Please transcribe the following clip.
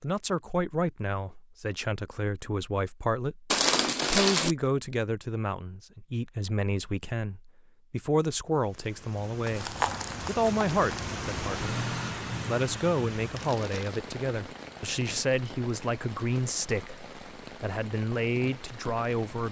"The nuts are quite ripe now," said Chanticleer to his wife Partlet. "Suppose we go together to the mountains, and eat as many as we can, before the squirrel takes them all away." "With all my heart," said Partlet. "Let us go and make a holiday of it together." She said he was like a green stick that had been laid to dry over a